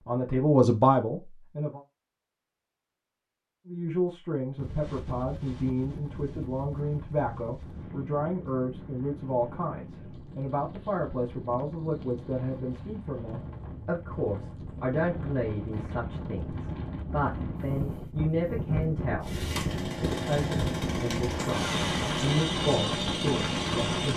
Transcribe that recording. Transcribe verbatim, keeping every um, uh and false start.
On the table was a Bible and a the usual strings of pepper pods and beans and twisted long green tobacco were drying herbs and roots of all kinds, and about the fireplace were bottles of liquids that had been stewed for a minute. Of course, I don't believe in such things, but then you never can tell. The president was this in this bowl stood like the